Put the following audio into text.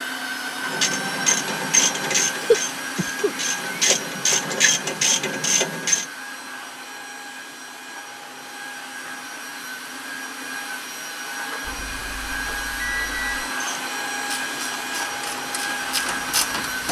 (no speech)